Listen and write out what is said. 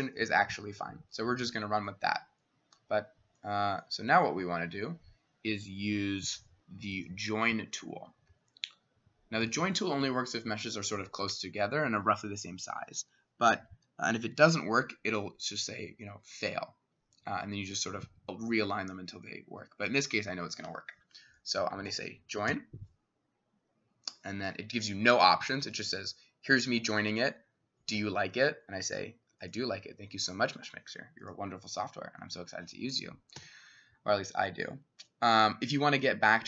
is actually fine. So we're just going to run with that. But so now what we want to do is use the join tool. Now the join tool only works if meshes are sort of close together and are roughly the same size. But and if it doesn't work, it'll just say, you know, fail. And then you just sort of realign them until they work. But in this case, I know it's going to work. So I'm going to say join. And then it gives you no options. It just says, here's me joining it. Do you like it? And I say, I do like it. Thank you so much, Meshmixer. You're a wonderful software, and I'm so excited to use you. Or at least I do. If you want to get back